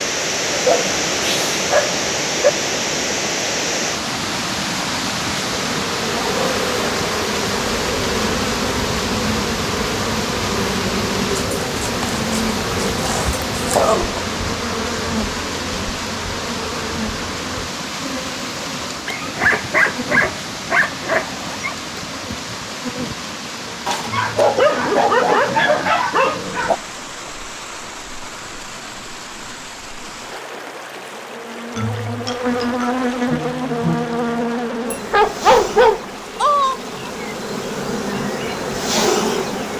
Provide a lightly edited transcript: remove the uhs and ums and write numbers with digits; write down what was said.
(no speech)